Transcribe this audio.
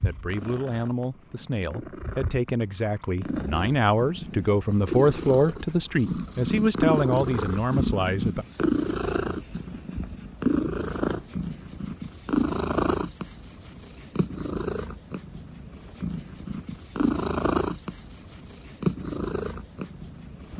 That brave little animal, the snail, had taken exactly 9 hours to go from the 4th floor to the street, as he was telling all these enormous lies about...